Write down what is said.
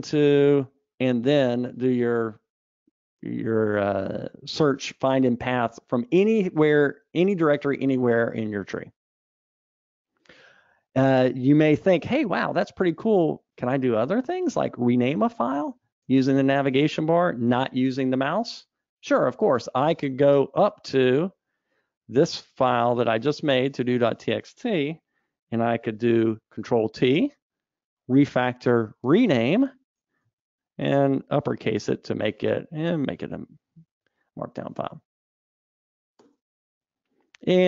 to, and then do your search, find in path from anywhere, any directory, anywhere in your tree. You may think, hey, wow, that's pretty cool. Can I do other things like rename a file using the navigation bar, not using the mouse? Sure, of course. I could go up to this file that I just made, todo.txt, and I could do Control-T, refactor, rename, and uppercase it to make it a markdown file. And